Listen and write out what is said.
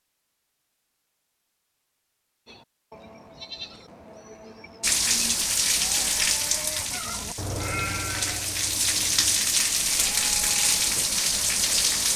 (no speech)